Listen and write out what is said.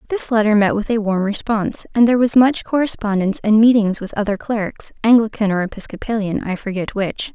This letter met with a warm response, and there was much correspondence and meetings with other clerics, Anglican or Episcopalian, I forget which.